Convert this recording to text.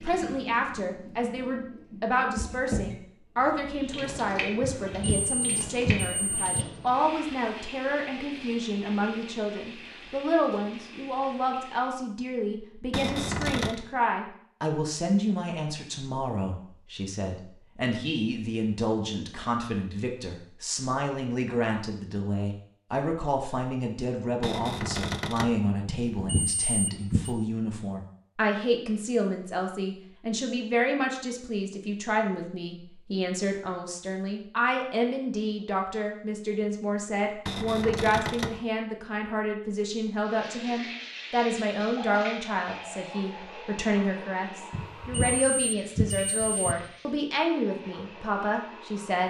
Presently after, as they were about dispersing, Arthur came to her side and whispered that he had something to say to her in private. All was now terror and confusion among the children. The little ones, who all loved Elsie dearly, began to scream and cry. "I will send you my answer tomorrow," she said, and he, the indulgent, confident Victor, smilingly granted the delay. I recall finding a dead rebel officer lying on a table in his tent in full uniform. "I hate concealments, Elsie, and shall be very much displeased if you try them with me," he answered almost sternly. "I am indeed, Doctor," Mr. Dinsmore said, warmly grasping the hand the kind-hearted physician held out to him. "That is my own darling child," said he, returning her caress. "Your ready obedience deserves a reward." "You'll be angry with me, Papa," she said,